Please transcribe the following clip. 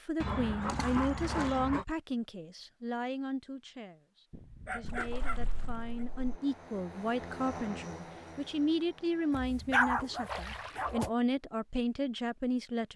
For the Queen, I notice a long packing case lying on 2 chairs. It is made of that fine, unequal white carpentry, which immediately reminds me of Nagasaki, and on it are painted Japanese letters.